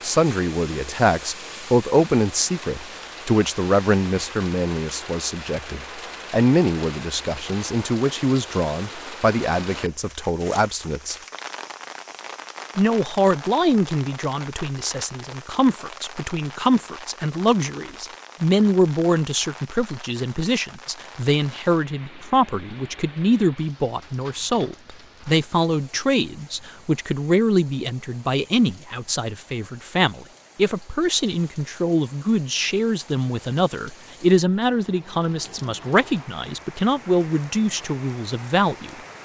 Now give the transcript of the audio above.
Sundry were the attacks, both open and secret, to which the Reverend Mr. Manlius was subjected, and many were the discussions into which he was drawn by the advocates of total abstinence. No hard line can be drawn between necessities and comforts, between comforts and luxuries. Men were born to certain privileges and positions. They inherited property which could neither be bought nor sold. They followed trades which could rarely be entered by any outside a favored family. If a person in control of goods shares them with another, it is a matter that economists must recognize but cannot well reduce to rules of value.